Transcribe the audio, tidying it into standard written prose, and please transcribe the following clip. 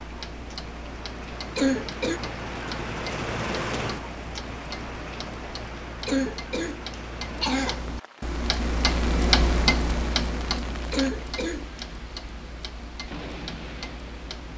(no speech)